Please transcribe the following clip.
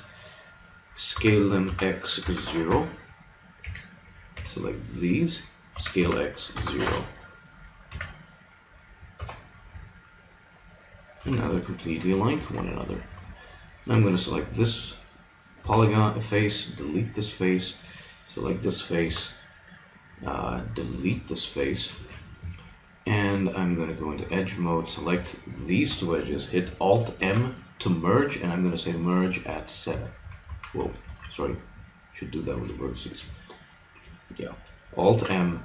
scale them x0, select these, scale x0. And now they're completely aligned to one another. Now I'm going to select this polygon face, delete this face, select this face, delete this face, and I'm going to go into edge mode, select these two edges, hit Alt M to merge, and I'm going to say merge at 7. Whoa, sorry, should do that with the vertices. Yeah, Alt M